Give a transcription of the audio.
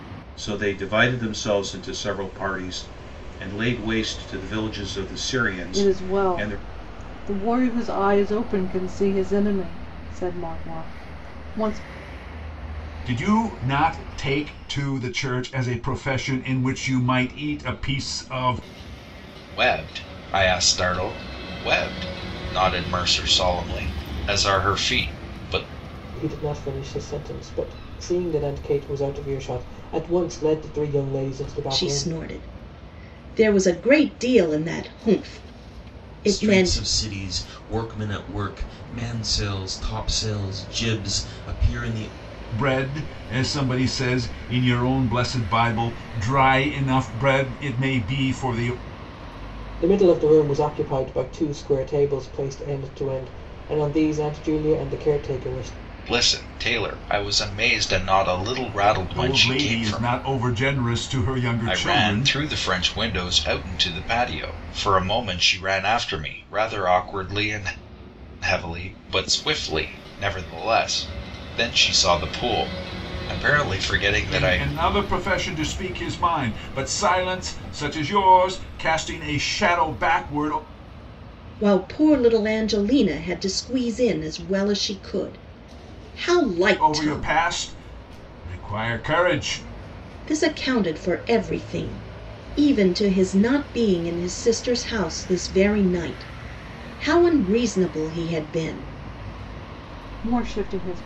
So they divided themselves into several parties and laid waste to the villages of the Syrians. It is well. The warrior whose eye is open can see his enemy, said Margwa. Did you not take to the church as a profession in which you might eat a piece of... Webbed? I asked, startled. Webbed, nodded Mercer solemnly, as are her feet, but... He did not finish his sentence, but seeing that Aunt Kate was out of earshot, at once led the three young ladies into the back room. She snorted. There was a great deal in that humph. It Streets of cities, workmen at work, mainsails, topsails, jibs, appear in the... Bread, as somebody says in your own blessed Bible, dry enough bread it may be for the... The middle of the room was occupied by 2 square tables placed end to end, and on these Aunt Julia and the caretaker were... Listen, Taylor, I was amazed and not a little rattled when she came from... The old lady is not over-generous to her younger children. I ran through the French windows out into the patio. For a moment she ran after me, rather awkwardly and heavily, but swiftly, nevertheless. Then she saw the pool, apparently forgetting that Another profession to speak his mind, but silence, such as yours, casting a shadow backward... While poor little Angelina had to squeeze in as well as she could. How light over your past require courage. This accounted for everything, even to his not being in his sister's house this very night. How unreasonable he had been. Moore shifted his